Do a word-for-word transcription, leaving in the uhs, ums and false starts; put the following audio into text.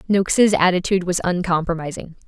Noakes's attitude was uncompromising.